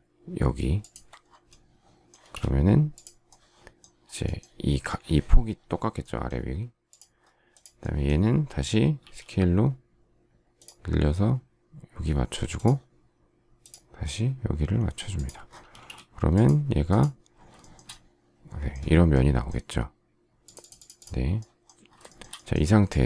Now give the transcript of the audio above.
여기. 그러면은 이제 이 폭이 똑같겠죠, 아래 위. 그다음에 얘는 다시 스케일로 늘려서 여기 맞춰주고 다시 여기를 맞춰줍니다. 그러면 얘가 이런 면이 나오겠죠. 네. 자, 이 상태